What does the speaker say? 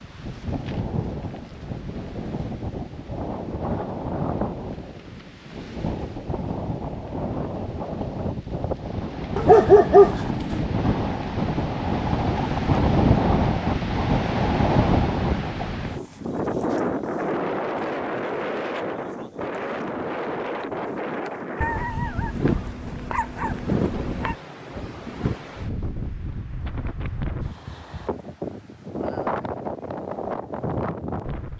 (no speech)